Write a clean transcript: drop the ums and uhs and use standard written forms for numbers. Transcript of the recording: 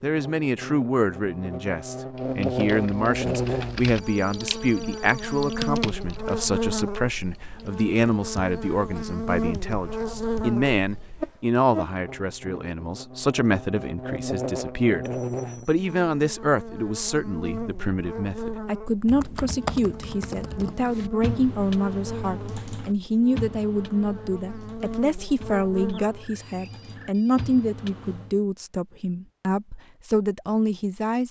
There is many a true word written in jest, and here in the Martians we have beyond dispute the actual accomplishment of such a suppression of the animal side of the organism by the intelligence. In man, in all the higher terrestrial animals, such a method of increase has disappeared. But even on this earth it was certainly the primitive method. I could not prosecute, he said, without breaking our mother's heart, and he knew that I would not do that. At last he fairly got his head, and nothing that we could do would stop him, up, so that only his eyes